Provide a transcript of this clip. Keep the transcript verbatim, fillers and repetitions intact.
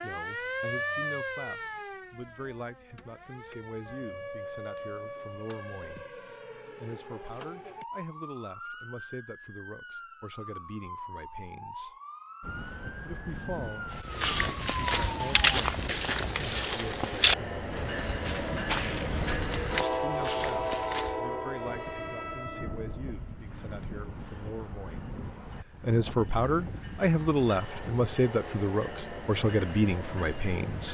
No, I have seen no Flask, but very like have not come the same way as you, being sent out here from Lower Moyne. And as for powder, I have little left, and must save that for the rooks, or shall get a beating for my pains. But if we fall, we shall fall together, and be okay. See no Flask, but very like have not come the same way as you, being sent out here from Lower Moyne. And as for powder, I have little left, and must save that for the rooks, or shall get a beating for my pains.